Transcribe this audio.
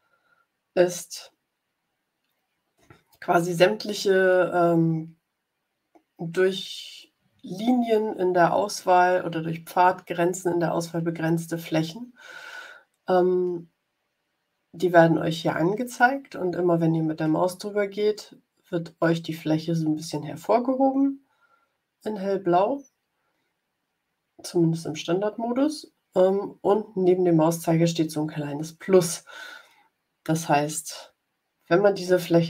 ist quasi sämtliche, durch Linien in der Auswahl oder durch Pfadgrenzen in der Auswahl begrenzte Flächen. Die werden euch hier angezeigt und immer wenn ihr mit der Maus drüber geht, wird euch die Fläche so ein bisschen hervorgehoben in hellblau, zumindest im Standardmodus. Und neben dem Mauszeiger steht so ein kleines Plus. Das heißt, wenn man diese Fläche